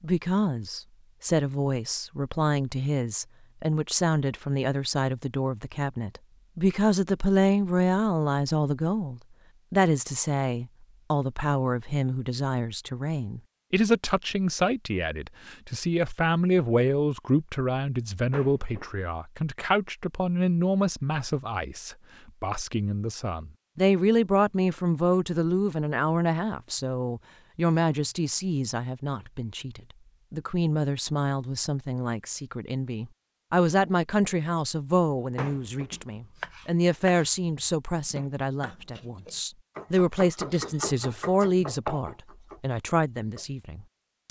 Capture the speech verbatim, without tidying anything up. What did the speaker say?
"Because," said a voice, replying to his, and which sounded from the other side of the door of the cabinet, "because at the Palais Royal lies all the gold. That is to say, all the power of him who desires to reign." "It is a touching sight," he added, "to see a family of whales grouped around its venerable patriarch and couched upon an enormous mass of ice, basking in the sun." "They really brought me from Vaux to the Louvre in an hour and a half, so your Majesty sees I have not been cheated." The Queen Mother smiled with something like secret envy. "I was at my country house of Vaux when the news reached me, and the affair seemed so pressing that I left at once. They were placed at distances of four leagues apart, and I tried them this evening."